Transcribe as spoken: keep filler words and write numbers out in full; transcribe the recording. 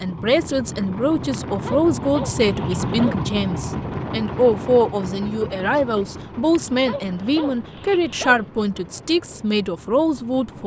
and bracelets and brooches of rose gold set with pink gems. And all four of the new arrivals, both men and women, carried sharp pointed sticks made of rosewood